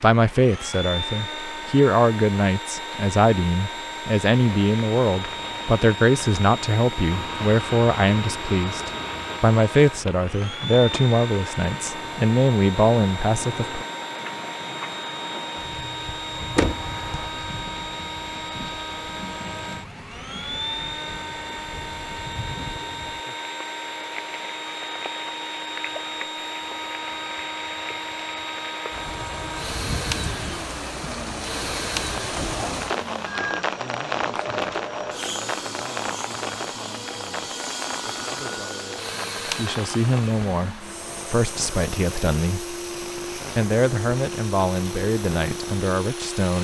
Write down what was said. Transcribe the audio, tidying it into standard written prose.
"By my faith," said Arthur, "here are good knights, as I deem, as any be in the world, but their grace is not to help you, wherefore I am displeased." "By my faith," said Arthur, "there are 2 marvellous knights, and namely Balin passeth of We shall see him no more. First despite he hath done thee." And there the hermit and Balin buried the knight under a rich stone